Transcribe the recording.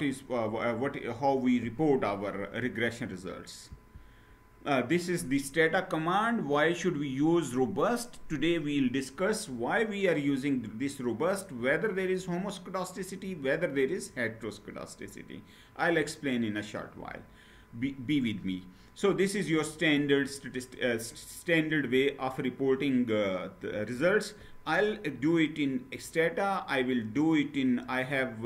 is how we report our regression results. This is the stata command. Why should we use robust? Today we will discuss why we are using this robust, whether there is homoscedasticity, whether there is heteroscedasticity. I'll explain in a short while. Be with me. So this is your standard way of reporting the results. I'll do it in stata. I will do it in, I have